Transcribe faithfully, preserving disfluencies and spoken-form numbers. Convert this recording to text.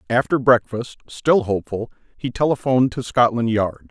After breakfast, still hopeful, he telephoned to Scotland Yard.